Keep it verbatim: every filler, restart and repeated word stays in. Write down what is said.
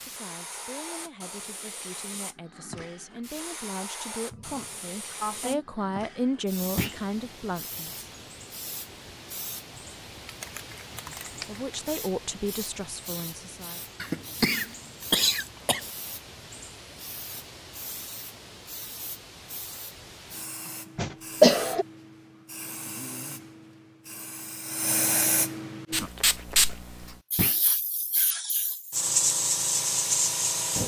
Besides, being in the habit of refuting their adversaries and being obliged to do it promptly, they acquire, in general, a kind of bluntness, of which they ought to be distrustful in society.